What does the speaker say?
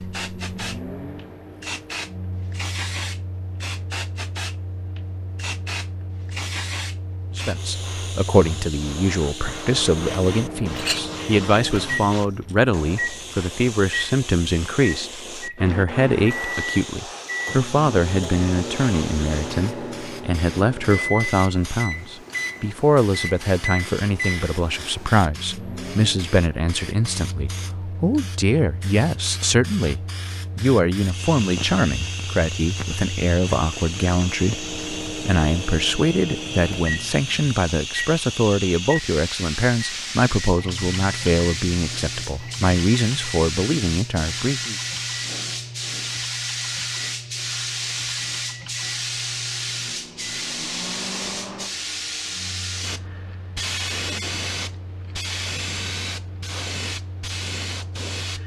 Spence, according to the usual practice of elegant females. The advice was followed readily, for the feverish symptoms increased, and her head ached acutely. Her father had been an attorney in Meryton, and had left her £4,000. Before Elizabeth had time for anything but a blush of surprise, Mrs. Bennet answered instantly, "Oh dear, yes, certainly. You are uniformly charming," cried he, with an air of awkward gallantry, "and I am persuaded that when sanctioned by the express authority of both your excellent parents, my proposals will not fail of being acceptable. My reasons for believing it are brief."